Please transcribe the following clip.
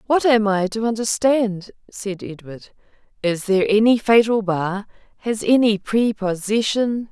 "What am I to understand?" said Edward. "Is there any fatal bar? Has any prepossession